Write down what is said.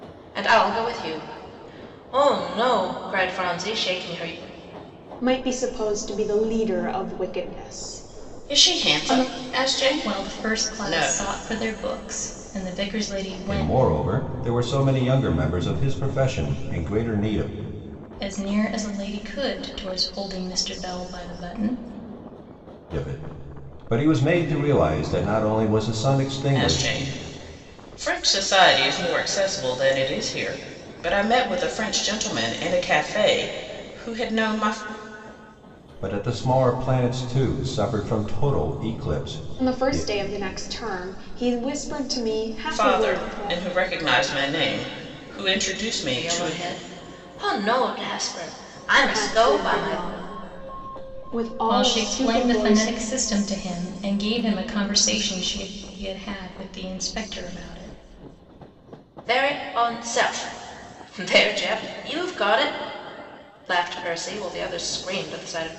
And I'll go with you. Oh no, cried Phronsie, shaking her. Might be supposed to be the leader of wickedness. Is she handsome? asked Jane. Well, the first class sought for their books, and the vicar's lady went. And moreover, there were so many younger members of his profession in greater need of as near as a lady could towards holding Mr. Bell by the button. But he was made to realize that not only was the sun extinguished. Jane. French society is more accessible than it is here, but I met with a French gentleman in a cafe who had known my. But that the smaller planets too suffered from total eclipse. On the first day of the next term, he whispered to me half Father, and who recognized my name, who introduced me to him. Oh no, Jasper, I must go by my. While she explained the phonetic system to him and gave him a conversation he had had with the inspector about it. Very own self. There, Jeff, you've got it, laughed Percy, while the others screamed at the sight of